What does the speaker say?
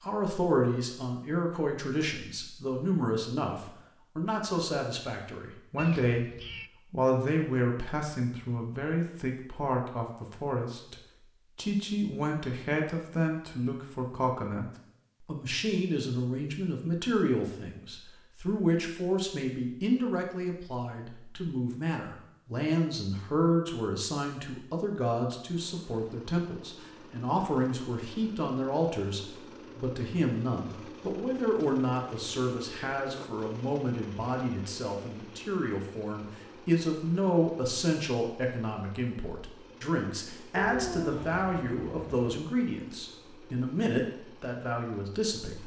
Our authorities on Iroquois traditions, though numerous enough, were not so satisfactory. One day, while they were passing through a very thick part of the forest, Chi-Chi went ahead of them to look for coconut. A machine is an arrangement of material things through which force may be indirectly applied to move matter. Lands and herds were assigned to other gods to support their temples, and offerings were heaped on their altars, but to him none. But whether or not the service has for a moment embodied itself in material form is of no essential economic import. Drinks adds to the value of those ingredients. In a minute, that value is dissipated.